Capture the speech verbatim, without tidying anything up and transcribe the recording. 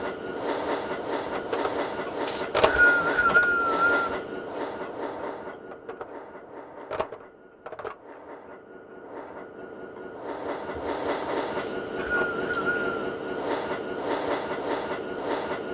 (no speech)